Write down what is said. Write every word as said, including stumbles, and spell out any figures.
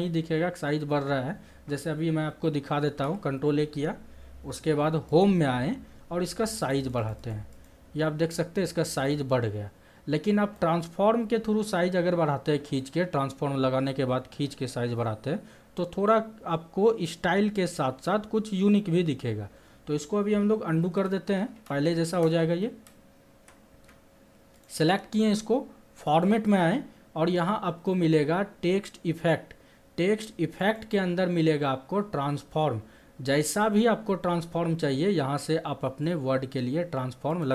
नहीं दिखेगा साइज बढ़ रहा है। जैसे अभी मैं आपको दिखा देता हूँ, कंट्रोल ए किया, उसके बाद होम में आए और इसका साइज़ बढ़ाते हैं, ये आप देख सकते हैं इसका साइज़ बढ़ गया। लेकिन आप ट्रांसफॉर्म के थ्रू साइज़ अगर बढ़ाते हैं, खींच के ट्रांसफॉर्म लगाने के बाद खींच के साइज़ बढ़ाते हैं, तो थोड़ा आपको स्टाइल के साथ साथ कुछ यूनिक भी दिखेगा। तो इसको अभी हम लोग अंडू कर देते हैं, पहले जैसा हो जाएगा। ये सेलेक्ट किए, इसको फॉर्मेट में आए और यहाँ आपको मिलेगा टेक्स्ट इफेक्ट। टेक्स्ट इफेक्ट के अंदर मिलेगा आपको ट्रांसफॉर्म। जैसा भी आपको ट्रांसफॉर्म चाहिए यहाँ से आप अपने वर्ड के लिए ट्रांसफॉर्म